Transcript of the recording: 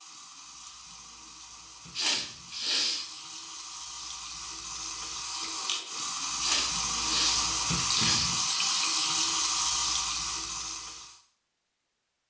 (no speech)